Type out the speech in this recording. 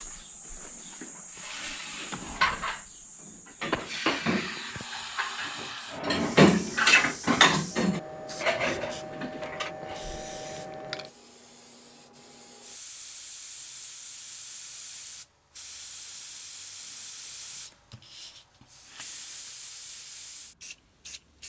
(no speech)